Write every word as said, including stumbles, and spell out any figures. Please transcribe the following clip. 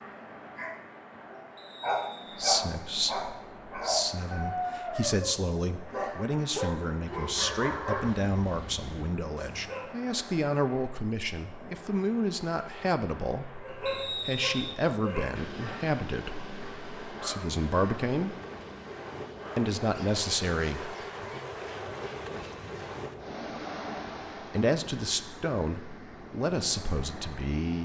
Six, seven, he said slowly, wetting his finger and making straight up and down marks on the window ledge. I ask the Honorable Commission, if the moon is not habitable, has she ever been inhabited? Citizen Barbicane? And is not necessary. And as to the stone, let us suppose it to be